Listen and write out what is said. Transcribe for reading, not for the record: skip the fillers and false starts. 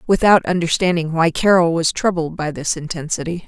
without understanding why Carol was troubled by this intensity.